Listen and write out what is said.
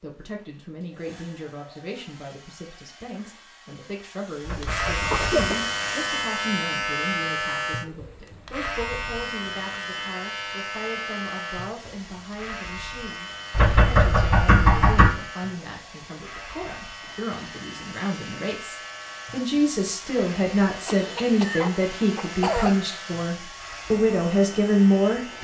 Though protected from any great danger of observation by the precipitous banks and the thick shrubbery which this precaution meant that Indian attack was neglected. Those bullet holes in the back of the car were fired from above and behind the machine. Finding that encumbered with Cora, Hurons were losing ground in the race. And Jesus still had not said anything that he could be punished for. The widow has given more